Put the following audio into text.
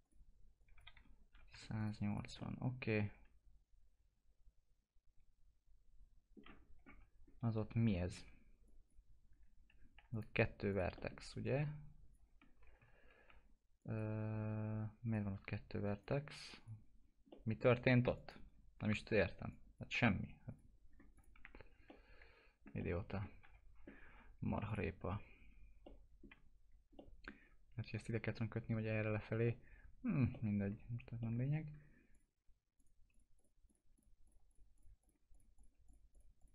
180, oké. Az ott mi ez? Az ott 2 vertex, ugye? Miért van ott 2 vertex? Mi történt ott? Nem is értem. Hát semmi. Idióta. Marharépa. Hát, hogy ezt ide kell kötni, vagy erre lefelé. Mindegy, ez nem lényeg.